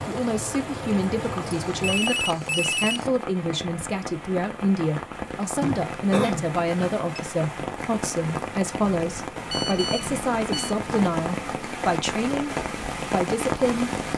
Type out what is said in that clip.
the almost superhuman difficulties which lay in the path of this handful of Englishmen scattered throughout India are summed up in a letter by another officer, Hodson, as follows: by the exercise of self-denial, by training, by discipline,